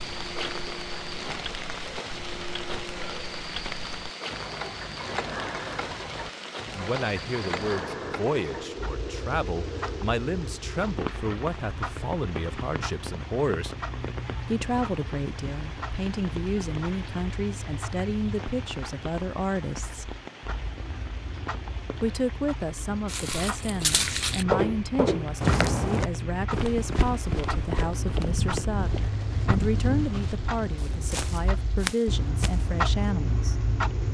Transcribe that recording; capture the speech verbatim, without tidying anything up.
When I hear the words voyage or travel, my limbs tremble for what hath befallen me of hardships and horrors. He traveled a great deal, painting views in many countries and studying the pictures of other artists. We took with us some of the best animals, and my intention was to proceed as rapidly as possible to the house of Mister Sugg, and return to meet the party with a supply of provisions and fresh animals.